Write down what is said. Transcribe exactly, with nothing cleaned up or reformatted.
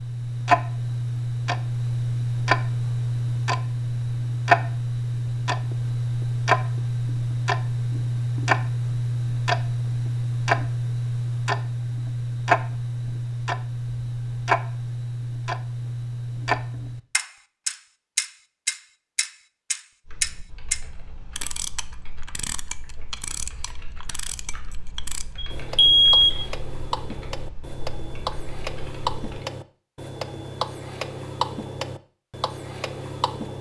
(no speech)